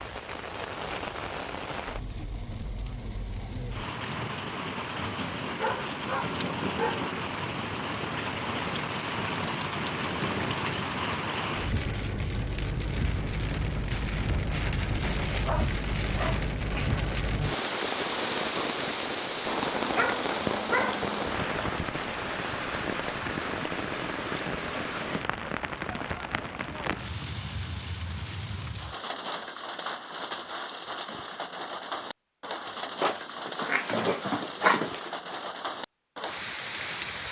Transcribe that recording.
(no speech)